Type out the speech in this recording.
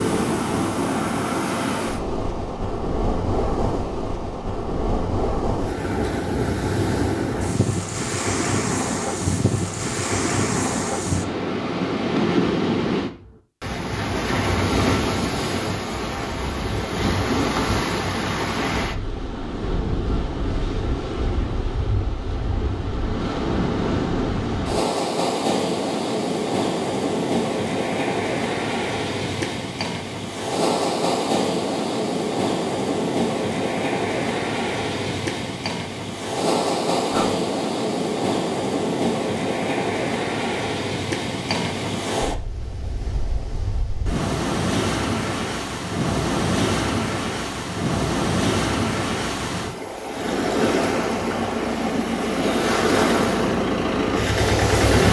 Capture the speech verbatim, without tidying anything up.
(no speech)